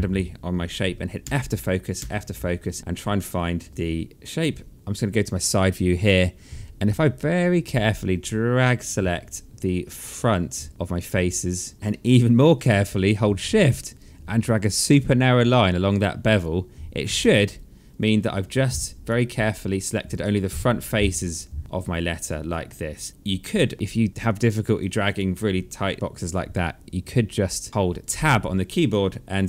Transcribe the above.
randomly on my shape and hit F to focus, and try and find the shape. I'm just going to go to my side view here, and if I very carefully drag select the front of my faces and even more carefully hold shift and drag a super narrow line along that bevel, it should mean that I've just very carefully selected only the front faces of my letter like this. You could, if you have difficulty dragging really tight boxes like that, you could just hold tab on the keyboard and